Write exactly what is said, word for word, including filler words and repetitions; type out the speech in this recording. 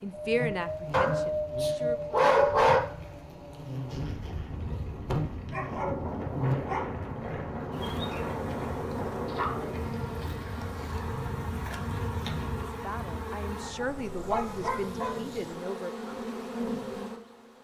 In fear and apprehension, she replied, "This battle, I am surely the one who has been defeated and overcome.